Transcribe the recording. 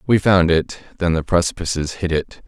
We found it, then the precipices hid it.